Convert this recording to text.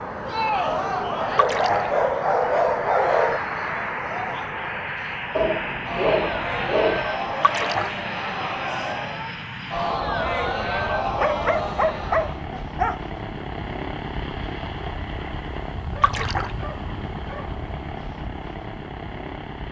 (no speech)